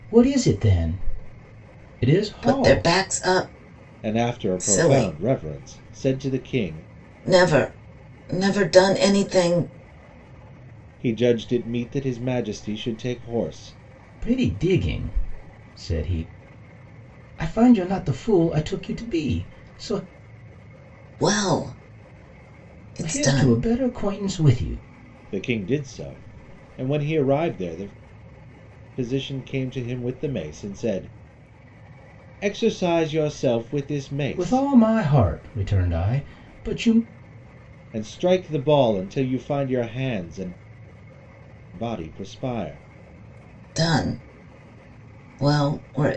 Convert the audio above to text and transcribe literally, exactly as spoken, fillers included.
What is it then? It is hogs. Put their backs up. And after a profound Silly. reverence, said to the king, Never, never done anything. He judged it meet that his majesty should take horse. Pretty digging, said he. I find you're not the fool I took you to be, so... Well, it's Here's done. to a better acquaintance with you. The king did so, and when he arrived there, the physician came to him with the mace and said, Exercise yourself with this mace. With all my heart, returned I, but you... And strike the ball until you find your hands and body perspire. Done. Well, we're